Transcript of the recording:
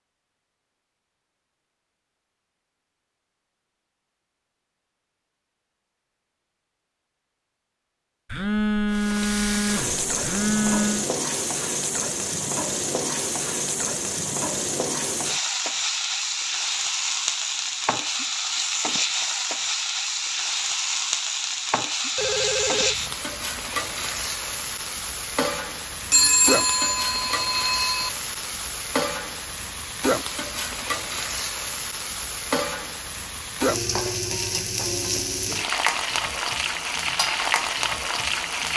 (no speech)